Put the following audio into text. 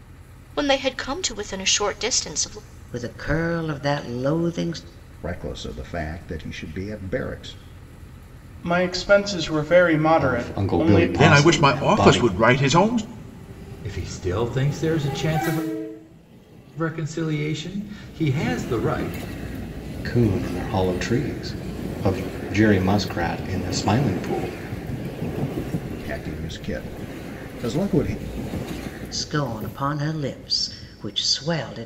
When they had come to within a short distance of... with a curl of that loathing... reckless of the fact that he should be at barracks. My expenses were very moderate. Uncle Billy. Then I wish my office would write his own. If he still thinks there's a chance of reconciliation, he has the right. Coon in their hollow trees, of Jerry Muskrat in the Smiling Pool. Hacking his kid. Because look what he... Scorn upon her lips, which swelled